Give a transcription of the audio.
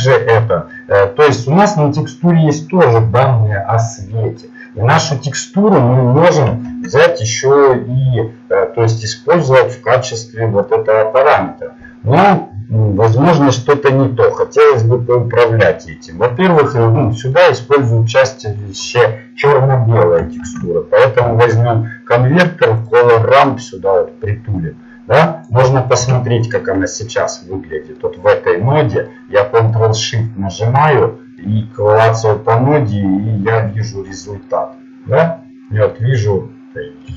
это. То есть у нас на текстуре есть тоже данные о свете. И нашу текстуру мы можем взять еще и использовать в качестве вот этого параметра. Но возможно что-то не то. Хотелось бы поуправлять этим. Во-первых, сюда использую чаще черно-белая текстура. Поэтому возьмем конвертер, Color Ramp сюда вот притулим. Да? Можно посмотреть, как она сейчас выглядит. Вот в этой ноде я Ctrl-Shift нажимаю и клацаю по ноде, и я вижу результат. Да? Я вот вижу